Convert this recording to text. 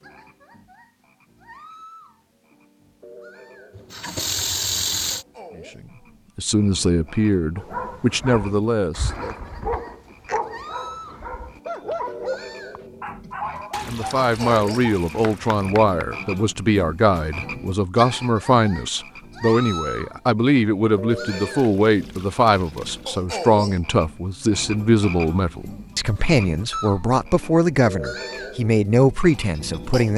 As soon as they appeared, which nevertheless, and the 5-mile reel of Ultron wire that was to be our guide was of gossamer fineness, though anyway, I believe it would have lifted the full weight of the 5 of us, so strong and tough was this invisible metal. His companions were brought before the governor. He made no pretense of putting them